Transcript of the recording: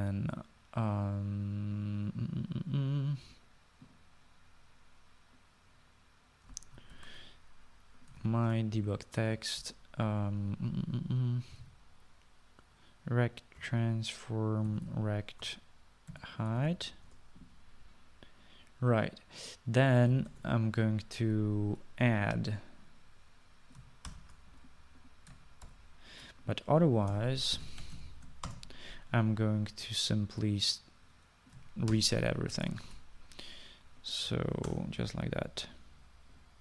And my debug text rect transform rect height. Right, then I'm going to add, but otherwise I'm going to simply reset everything. So just like that.